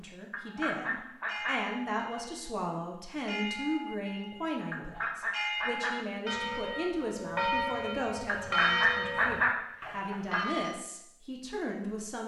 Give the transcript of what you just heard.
he did, and that was to swallow 10 2-grain quinine pills, which he managed to put into his mouth before the ghost had time to interfere. Having done this, he turned with some